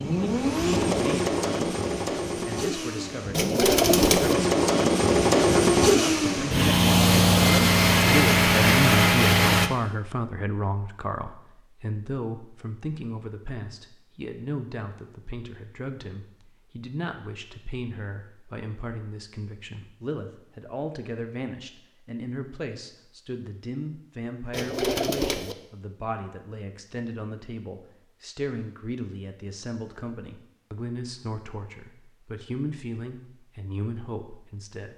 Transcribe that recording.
And this were discovered. How far her father had wronged Carl, and though, from thinking over the past, he had no doubt that the painter had drugged him, he did not wish to pain her by imparting this conviction. Lilith had altogether vanished, and in her place stood the dim vampire revelation of the body that lay extended on the table, staring greedily at the assembled company. Ugliness nor torture, but human feeling and human hope instead.